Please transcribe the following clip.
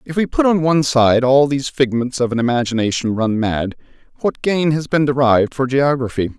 If we put on one side all these figments of an imagination run mad, what gain has been derived for geography?